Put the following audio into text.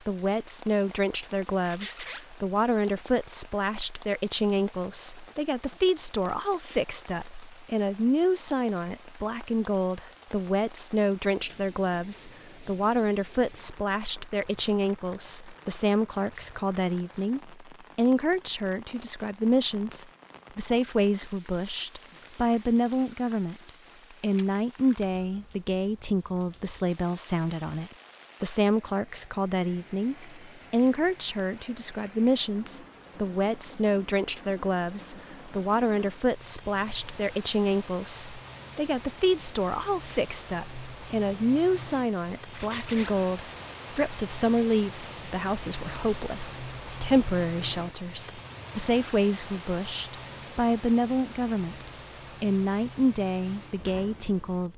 The wet snow drenched their gloves. The water underfoot splashed their itching ankles. They got the feed store all fixed up, and a new sign on it, black and gold. The wet snow drenched their gloves. The water underfoot splashed their itching ankles. The Sam Clarks called that evening and encouraged her to describe the missions. The Safeways were bushed by a benevolent government, and night and day the gay tinkle of the sleigh bells sounded on it. The Sam Clarks called that evening and encouraged her to describe the missions. The wet snow drenched their gloves. The water underfoot splashed their itching ankles. They got the feed store all fixed up, and a new sign on it, black and gold. Stripped of summer leaves, the houses were hopeless, temporary shelters. The Safeways were bushed by a benevolent government, and night and day the gay tinkle of